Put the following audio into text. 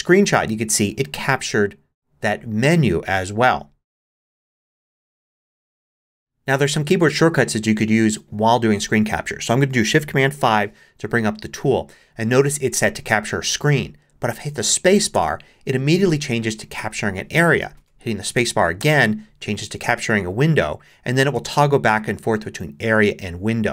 screenshot you could see it captured that menu as well. Now there's some keyboard shortcuts that you could use while doing screen capture. So I'm going to do Shift-Command-5 to bring up the tool. And notice it's set to capture a screen. But if I hit the space bar it immediately changes to capturing an area. Hitting the space bar again changes to capturing a window. And then it will toggle back and forth between area and window.